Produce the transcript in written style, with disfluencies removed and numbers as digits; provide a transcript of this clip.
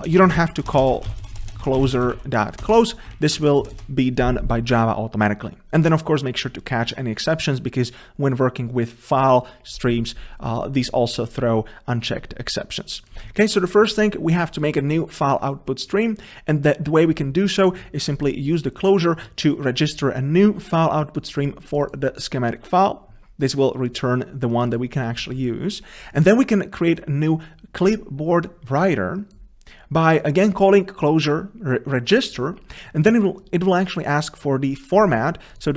You don't have to call closer.close. This will be done by Java automatically. And then of course make sure to catch any exceptions, because when working with file streams, these also throw unchecked exceptions. Okay, so the first thing, we have to make a new file output stream, and the way we can do so is simply use the closure to register a new file output stream for the schematic file. This will return the one that we can actually use. And then we can create a new clipboard writer by again calling closure register, and then it will actually ask for the format. So